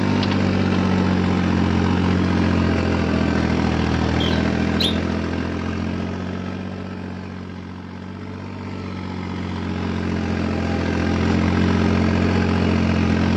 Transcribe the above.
(no speech)